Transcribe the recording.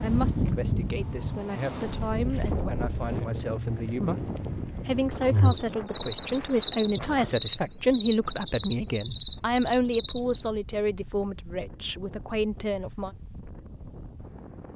I must investigate this when I have the time and when I find myself in the humor. Having so far settled the question to his own entire satisfaction, he looked up at me again. I am only a poor, solitary, deformed wretch, with a quaint turn of mind.